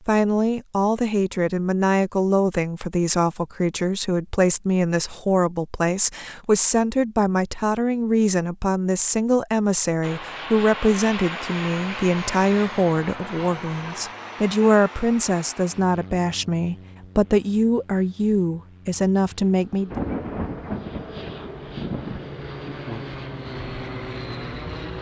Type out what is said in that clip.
Finally, all the hatred and maniacal loathing for these awful creatures who had placed me in this horrible place was centered by my tottering reason upon this single emissary who represented to me the entire horde of Warhoons. That you are a princess does not abash me, but that you are you is enough to make me...